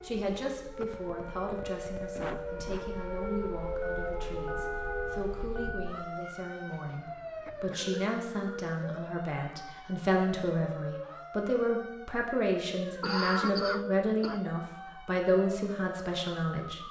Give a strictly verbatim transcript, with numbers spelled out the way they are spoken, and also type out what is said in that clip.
She had just before thought of dressing herself and taking a lonely walk under the trees, so coolly green on this early morning, but she now sat down on her bed and fell into a reverie. But there were preparations imaginable readily enough by those who had special knowledge.